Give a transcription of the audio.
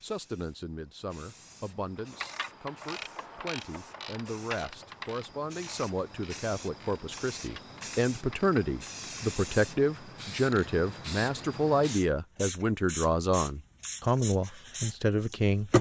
sustenance in midsummer, abundance, comfort, plenty, and the rest, corresponding somewhat to the Catholic Corpus Christi, and paternity, the protective, generative, masterful idea as winter draws on. Common law instead of a king.